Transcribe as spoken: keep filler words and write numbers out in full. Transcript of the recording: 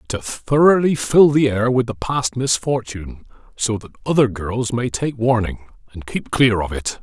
to thoroughly fill the air with the past misfortune, so that other girls may take warning and keep clear of it.